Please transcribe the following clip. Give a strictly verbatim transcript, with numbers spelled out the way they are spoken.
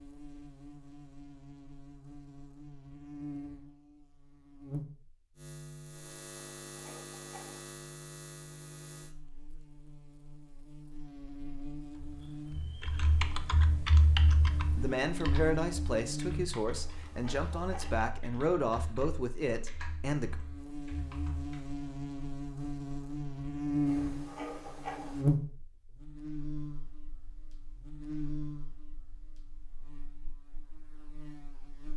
The man from Paradise Place took his horse and jumped on its back and rode off both with it and the...